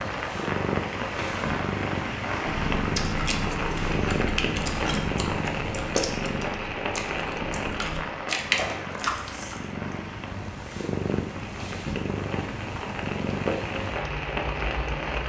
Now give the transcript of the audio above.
(no speech)